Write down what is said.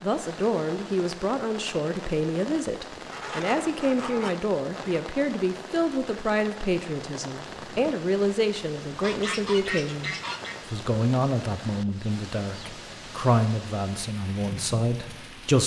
Thus adorned, he was brought on shore to pay me a visit, and as he came through my door, he appeared to be filled with the pride of patriotism and a realization of the greatness of the occasion. What was going on at that moment in the dark? Crime advancing on one side,